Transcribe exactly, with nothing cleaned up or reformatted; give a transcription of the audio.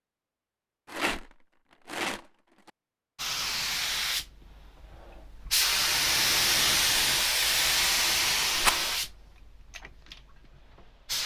(no speech)